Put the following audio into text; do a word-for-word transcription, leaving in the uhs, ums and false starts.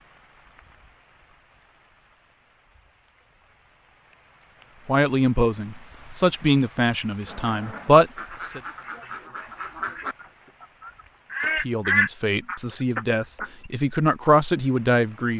quietly imposing, such being the fashion of his time. But, said appealed against fate, the sea of death. If he could not cross it, he would die of grief.